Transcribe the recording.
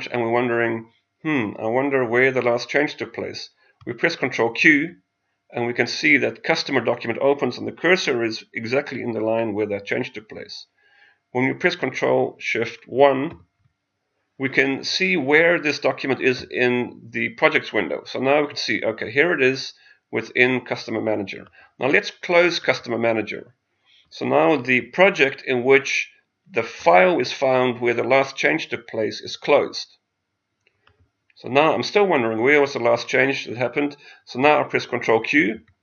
and we're wondering, I wonder where the last change took place. We press Ctrl Q and we can see that customer document opens and the cursor is exactly in the line where that change took place. When we press Ctrl Shift 1, we can see where this document is in the projects window. So now we can see, okay, here it is within Customer Manager. Now let's close Customer Manager. So now the project in which the file is found where the last change took place is closed. So now I'm still wondering where was the last change that happened. So now I press Ctrl Q